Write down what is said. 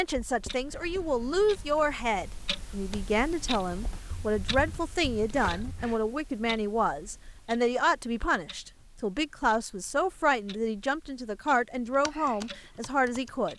mention such things or you will lose your head. And he began to tell him what a dreadful thing he had done, and what a wicked man he was, and that he ought to be punished, till Big Klaus was so frightened that he jumped into the cart and drove home as hard as he could.